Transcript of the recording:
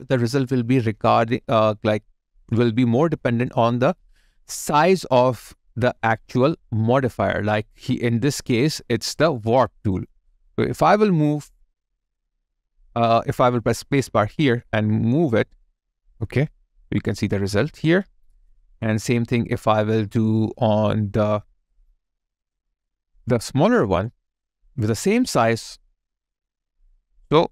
the result will be will be more dependent on the size of the actual modifier. Like in this case, it's the warp tool. So if I will move, if I will press spacebar here and move it, okay, you can see the result here. And same thing if I will do on the smaller one with the same size. So